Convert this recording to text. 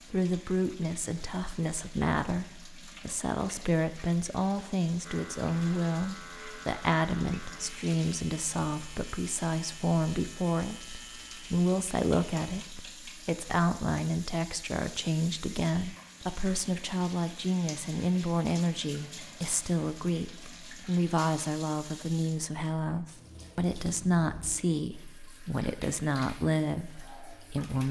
Through the bruteness and toughness of matter, the subtle spirit bends all things to its own will. The adamant streams into soft but precise form before it, and whilst I look at it, its outline and texture are changed again. A person of childlike genius and inborn energy is still a Greek, and revives our love of the muse of Hellas. What it does not see, what it does not live, it will